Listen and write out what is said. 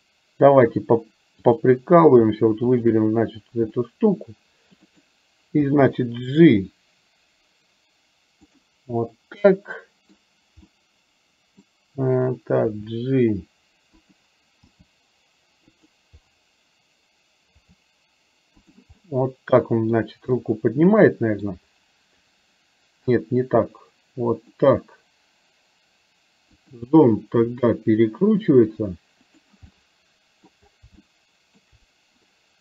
Давайте поприкалываемся. Вот выберем, значит, эту штуку. И, значит, G. Вот так. Так, G. Вот так он, значит, руку поднимает, наверное. Нет, не так. Вот так. Зонт тогда перекручивается.